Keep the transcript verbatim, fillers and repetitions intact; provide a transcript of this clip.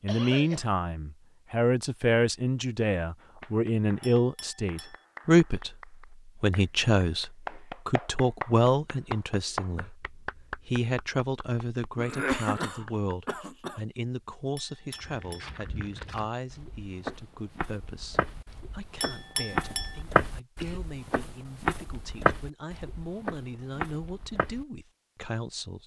In the meantime, Herod's affairs in Judea were in an ill state. Rupert, when he chose, could talk well and interestingly. He had travelled over the greater part of the world, and in the course of his travels had used eyes and ears to good purpose. I can't bear to think that my girl may be in difficulties when I have more money than I know what to do with. Counsels